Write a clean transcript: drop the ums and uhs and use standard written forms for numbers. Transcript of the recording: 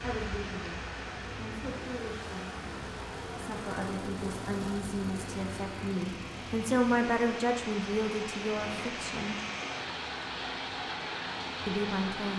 Suffer other people's uneasiness to affect me, and so my better judgment yielded to your affliction. To be my turn.